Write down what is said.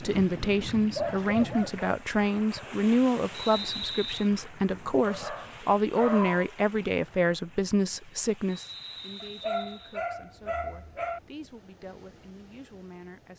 to invitations, arrangements about trains, renewal of club subscriptions, and of course, all the ordinary, everyday affairs of business, sickness, engaging new cooks, and so forth, these will be dealt with in the usual manner as